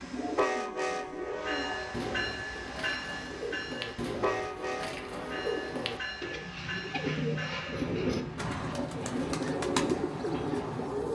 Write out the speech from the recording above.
(no speech)